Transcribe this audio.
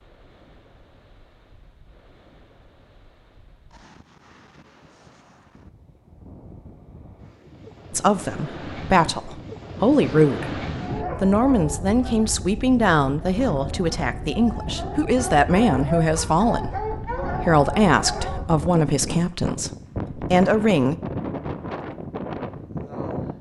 Of them. Battle. Holy rude. The Normans then came sweeping down the hill to attack the English. Who is that man who has fallen? Harold asked of one of his captains. And a ring